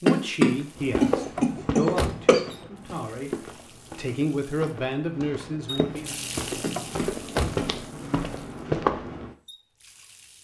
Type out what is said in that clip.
Would she, he asked, go up to Scutari, taking with her a band of nurses who would be...